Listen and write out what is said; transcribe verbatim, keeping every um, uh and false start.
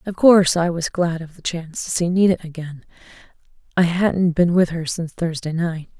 Of course, I was glad of the chance to see Nita again. I hadn't been with her since Thursday night.